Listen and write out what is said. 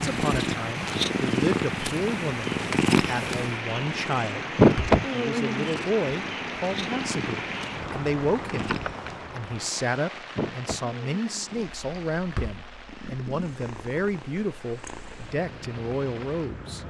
Once upon a time, there lived a poor woman who had only one child. He was a little boy called Hassebu, and they woke him. And he sat up and saw many snakes all round him, and one of them very beautiful, decked in royal robes.